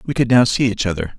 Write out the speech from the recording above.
We could now see each other.